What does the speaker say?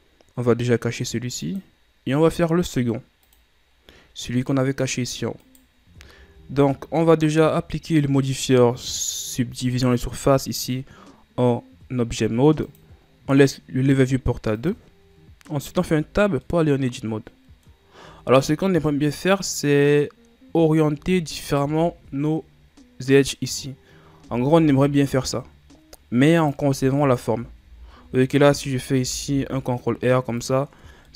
On va déjà cacher celui-ci. Et on va faire le second. Celui qu'on avait caché ici en haut. Donc, on va déjà appliquer le modifieur subdivision de surface ici en objet mode. On laisse le level viewport à 2. Ensuite, on fait un tab pour aller en edit mode. Alors, ce qu'on aimerait bien faire, c'est orienter différemment nos edges ici. En gros, on aimerait bien faire ça, mais en conservant la forme. Vous voyez que là, si je fais ici un CTRL R comme ça,